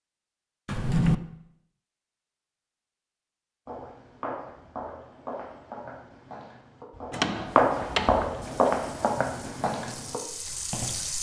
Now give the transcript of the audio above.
(no speech)